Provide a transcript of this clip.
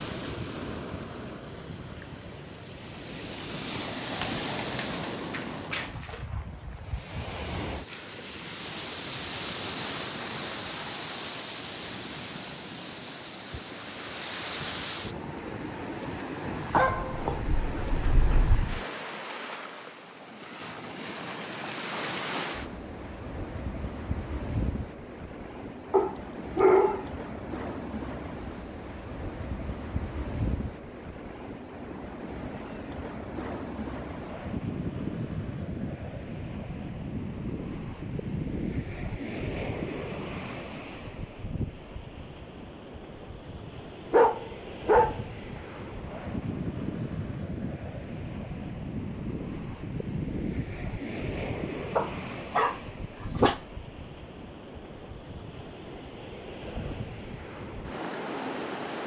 (no speech)